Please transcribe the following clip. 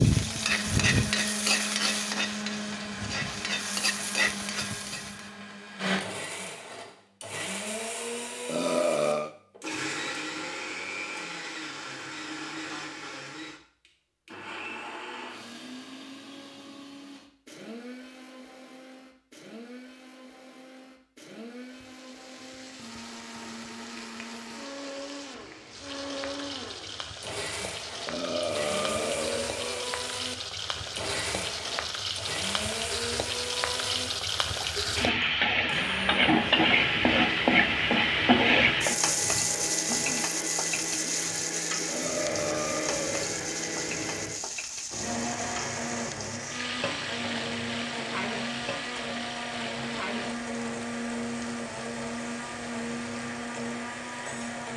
(no speech)